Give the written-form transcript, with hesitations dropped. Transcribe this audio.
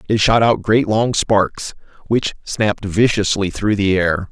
It shot out great long sparks, which snapped viciously through the air.